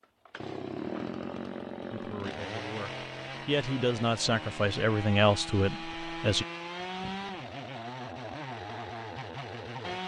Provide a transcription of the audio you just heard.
Yet he does not sacrifice everything else to it, as he